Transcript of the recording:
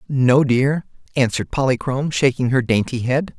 "No, dear," answered Polychrome, shaking her dainty head.